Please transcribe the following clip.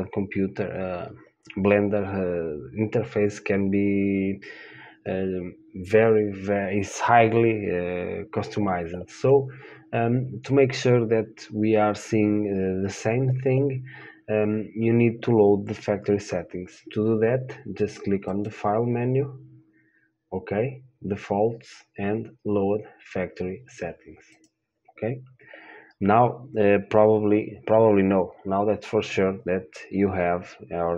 computer. Blender interface can be is highly customized. So to make sure that we are seeing the same thing, you need to load the factory settings. To do that, just click on the file menu, okay, defaults, and load factory settings. Okay, now probably no, now that's for sure that you have our